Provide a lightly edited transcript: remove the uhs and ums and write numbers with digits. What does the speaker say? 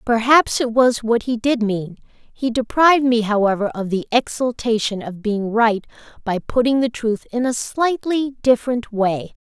Perhaps it was what he did mean. He deprived me, however, of the exultation of being right by putting the truth in a slightly different way.